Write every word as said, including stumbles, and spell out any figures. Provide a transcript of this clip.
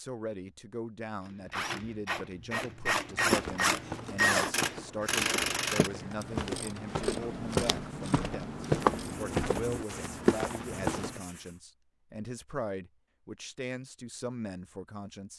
so ready to go down that it needed but a gentle push to start him, and as started, there was nothing within him to hold him back from the depths, for his will was as cloudy as his conscience, and his pride, which stands to some men for conscience,